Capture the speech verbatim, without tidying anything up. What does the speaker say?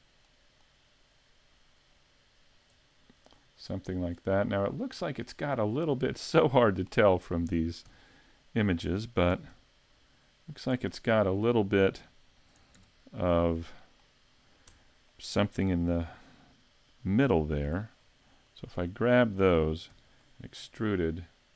Something like that. Now it looks like it's got a little bit, so hard to tell from these images, but looks like it's got a little bit of something in the middle there. So if I grab those, extruded